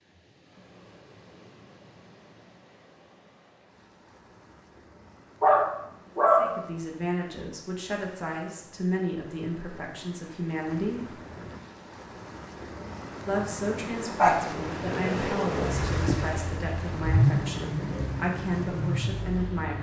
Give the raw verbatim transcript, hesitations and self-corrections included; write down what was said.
For the sake of these advantages, would shut its eyes to many of the imperfections of humanity? Love so transports me that I am powerless to express the depth of my affection. I can but worship and admire.